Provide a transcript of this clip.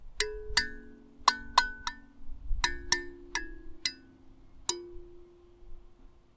(no speech)